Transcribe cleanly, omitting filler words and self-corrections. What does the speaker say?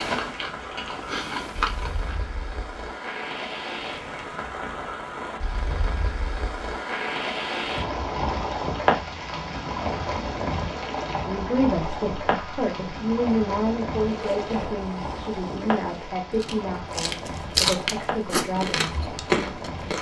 Even the 9:40 license to be emailed at 50 knots with a text of the dragon.